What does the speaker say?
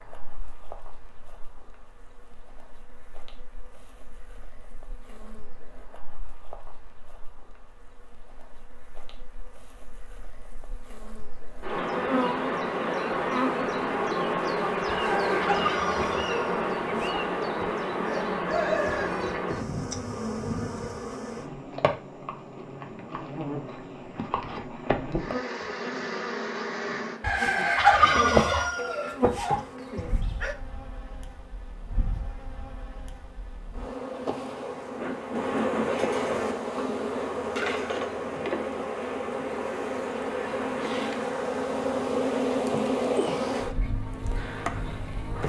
(no speech)